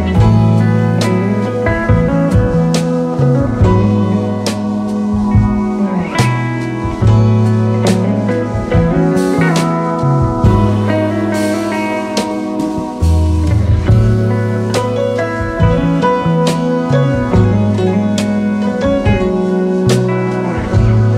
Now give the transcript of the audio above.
(no speech)